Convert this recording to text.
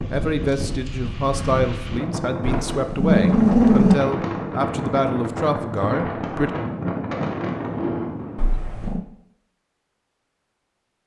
Every vestige of hostile fleets had been swept away, until, after the Battle of Trafalgar, Britain